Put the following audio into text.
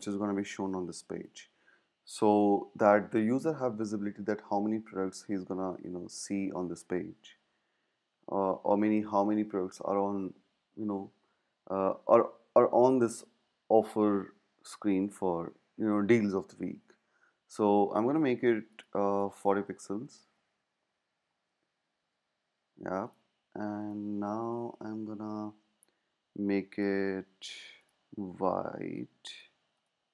which is going to be shown on this page, so that the user have visibility that how many products he's gonna see on this page, or how many products are on are on this offer screen for deals of the week. So I'm gonna make it 40 pixels. Yeah, and now I'm gonna make it white.